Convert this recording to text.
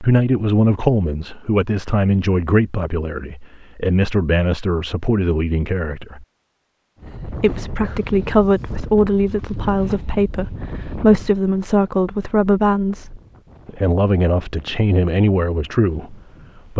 United was one of Coleman's, who at this time enjoyed great popularity, and Mr. Bannister supported the leading character. It was practically covered with orderly little piles of paper, most of them encircled with rubber bands. And loving enough to chain him anywhere was true.